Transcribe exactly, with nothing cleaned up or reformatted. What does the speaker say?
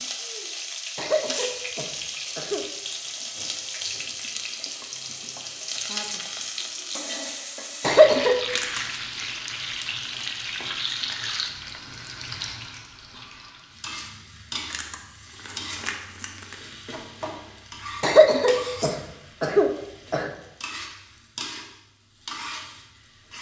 Apa?